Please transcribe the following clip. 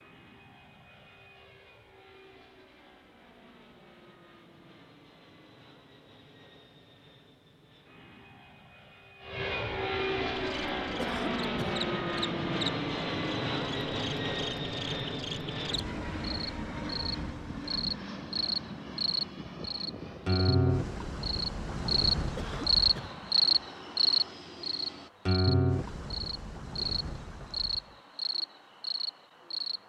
(no speech)